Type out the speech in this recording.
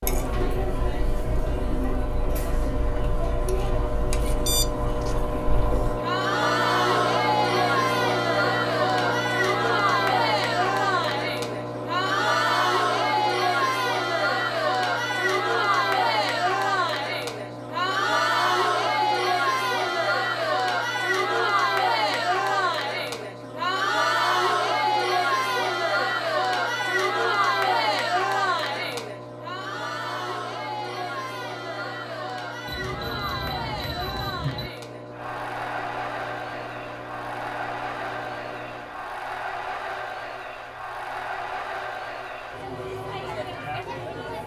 (no speech)